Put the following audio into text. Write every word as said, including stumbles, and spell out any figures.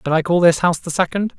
Did I call this house the second?